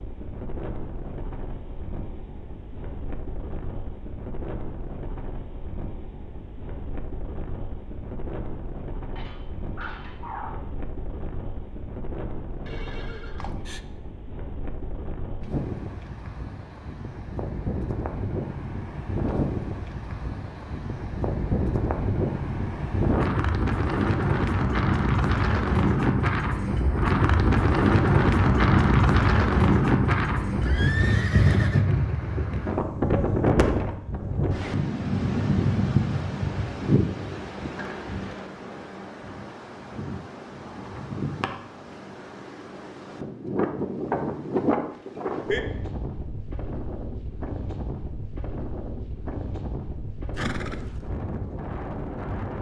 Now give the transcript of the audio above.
(no speech)